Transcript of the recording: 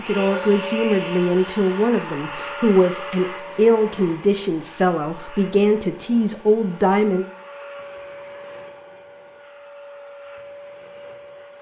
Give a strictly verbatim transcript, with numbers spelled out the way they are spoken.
it all good-humoredly until one of them, who was an ill-conditioned fellow, began to tease old Diamond